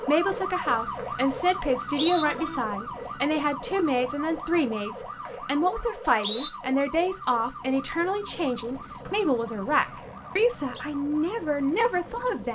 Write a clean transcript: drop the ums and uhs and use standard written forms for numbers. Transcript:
Mabel took a house, and Sid paid studio rent beside, and they had 2 maids and then 3 maids, and what with their fighting, and their days off, and eternally changing, Mabel was a wreck. Teresa, I never thought of that.